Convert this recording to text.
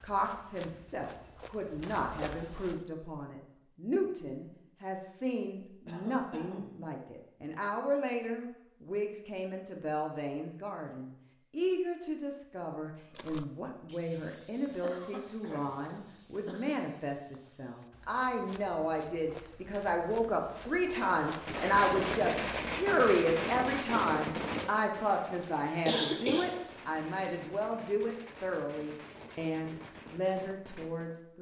Cox himself could not have improved upon it. Newton has seen nothing like it. An hour later, Wiggs came into Belvane's garden, eager to discover in what way her inability to rhyme would manifest itself. I know I did, because I woke up 3 times and I was just furious every time. I thought since I had to do it, I might as well do it thoroughly, and led her towards